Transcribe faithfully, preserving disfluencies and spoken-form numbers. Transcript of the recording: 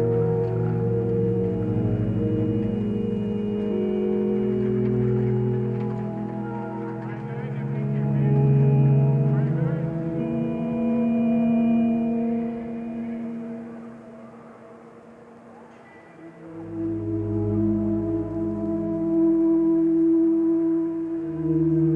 (no speech)